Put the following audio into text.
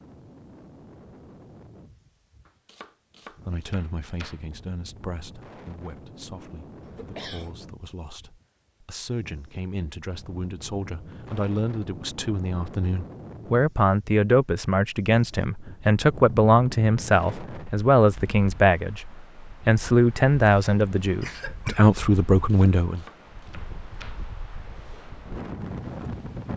Then I turned my face against Ernest's breast and wept softly for the cause that was lost. A surgeon came in to dress the wounded soldier, and I learned that it was 2 in the afternoon. Whereupon Theodopus marched against him, and took what belonged to himself, as well as the king's baggage, and slew 10,000 of the Jews. Out through the broken window and